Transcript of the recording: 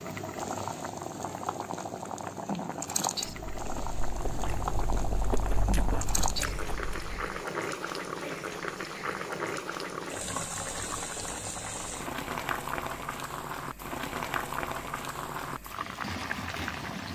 (no speech)